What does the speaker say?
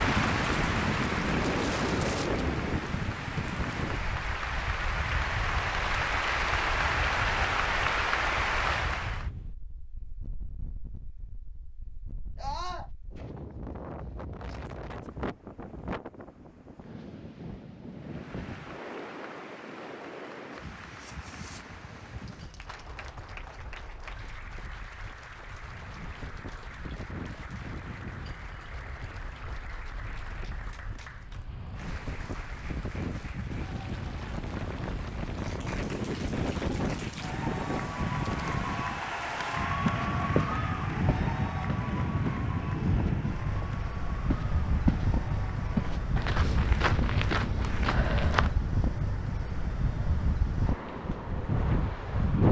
(no speech)